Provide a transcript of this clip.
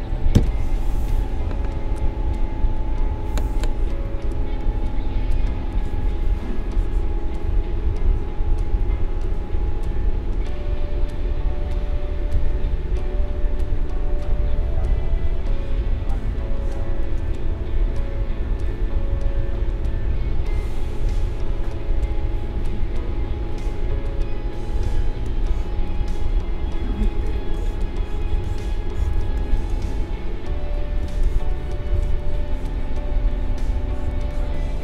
(no speech)